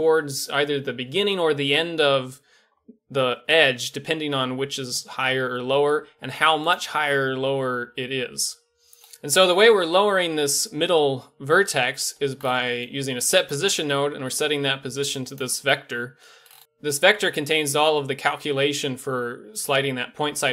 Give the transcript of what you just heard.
towards either the beginning or the end of the edge, depending on which is higher or lower and how much higher or lower it is. And so the way we're lowering this middle vertex is by using a set position node, and we're setting that position to this vector. This vector contains all of the calculation for sliding that point side